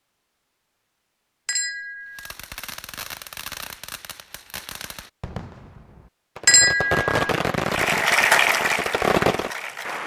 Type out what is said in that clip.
(no speech)